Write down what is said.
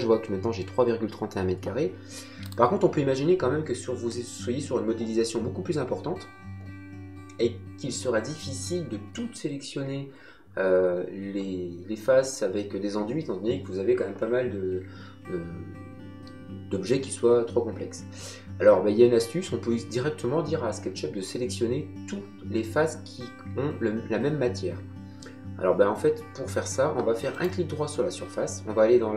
Je vois que maintenant j'ai 3,31 m². Par contre, on peut imaginer quand même que vous soyez sur une modélisation beaucoup plus importante et qu'il sera difficile de toutes sélectionner les faces avec des enduits, étant donné que vous avez quand même pas mal d'objets qui soient trop complexes. Alors, il y a une astuce, on peut directement dire à SketchUp de sélectionner toutes les faces qui ont la même matière. Alors, en fait, pour faire ça, on va faire un clic droit sur la surface, on va aller dans